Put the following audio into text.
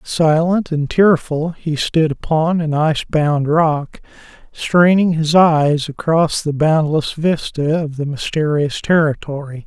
Silent and tearful, he stood upon an ice-bound rock, straining his eyes across the boundless vista of the mysterious territory.